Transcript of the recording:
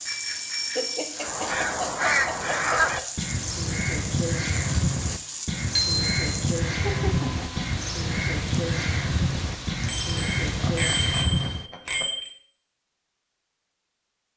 (no speech)